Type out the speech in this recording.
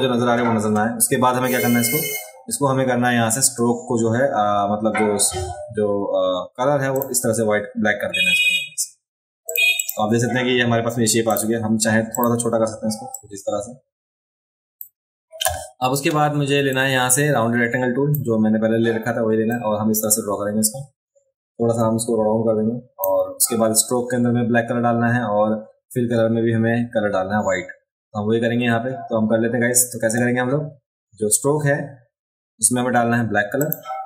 जो नज़र आ रहे हैं वो नज़र ना आए। उसके बाद हमें क्या करना है, इसको हमें करना है यहाँ से स्ट्रोक को जो है मतलब जो कलर है वो इस तरह से वाइट ब्लैक कर देना है। तो आप देख सकते हैं कि ये हमारे पास में शेप आ चुकी है। हम चाहे थोड़ा सा छोटा कर सकते हैं इसको कुछ इस तरह से। अब उसके बाद मुझे लेना है यहाँ से राउंडेड रेक्टेंगल टूल, जो मैंने पहले ले रखा था वही लेना है, और हम इस तरह से ड्रॉ करेंगे इसको। थोड़ा सा हम इसको राउंड कर देंगे और उसके बाद स्ट्रोक के अंदर में ब्लैक कलर डालना है और फिल कलर में भी हमें कलर डालना है वाइट। तो हम वही करेंगे यहाँ पे। तो हम कर लेते हैं गाइस। तो कैसे करेंगे हम लोग, जो स्ट्रोक है उसमें हमें डालना है ब्लैक कलर